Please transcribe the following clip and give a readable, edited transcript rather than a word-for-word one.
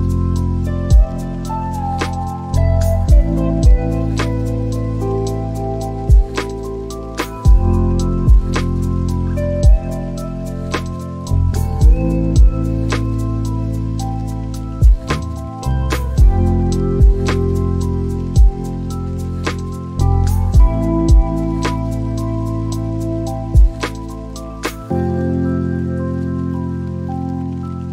(no speech)